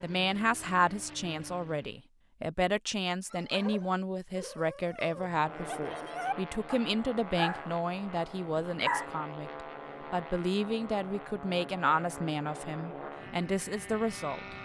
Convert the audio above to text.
The man has had his chance already, a better chance than anyone with his record ever had before. We took him into the bank knowing that he was an ex-convict, but believing that we could make an honest man of him, and this is the result.